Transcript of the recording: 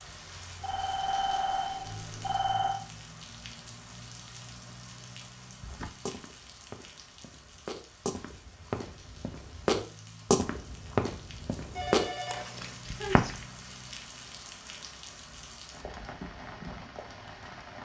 (no speech)